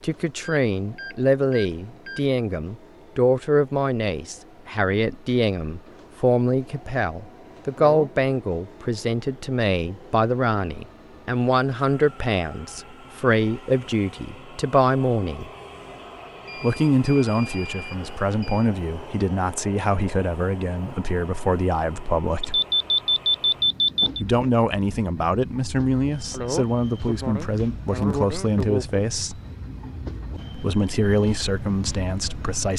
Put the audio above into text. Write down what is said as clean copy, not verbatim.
To Katrine Leveille D'Enghien, daughter of my niece, Harriet D'Enghien, formerly Capel, the gold bangle presented to me by the Rani, and £100 free of duty to buy mourning. Looking into his own future from his present point of view, he did not see how he could ever again appear before the eye of the public. "You don't know anything about it, Mr. Milius?" said one of the policemen present, looking closely into his face. "Was materially circumstanced precisely